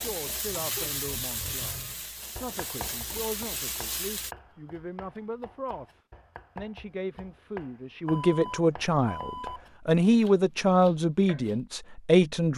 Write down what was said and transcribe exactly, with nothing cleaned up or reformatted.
George, still our friend Montclar. Not so quickly, George, not so quickly. You give him nothing but the froth. And then she gave him food as she would give it to a child. And he, with a child's obedience, ate and